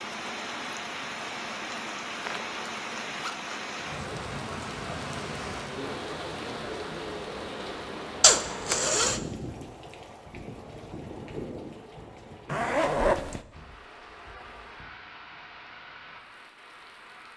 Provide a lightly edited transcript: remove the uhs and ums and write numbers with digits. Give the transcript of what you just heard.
(no speech)